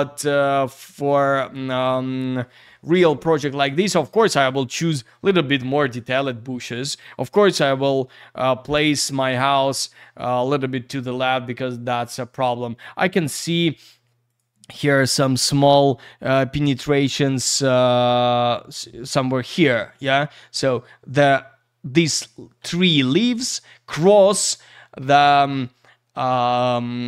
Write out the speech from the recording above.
But for real project like this, of course, I will choose a little bit more detailed bushes. Of course, I will place my house a little bit to the left because that's a problem. I can see here are some small penetrations somewhere here, yeah? So these 3 leaves cross the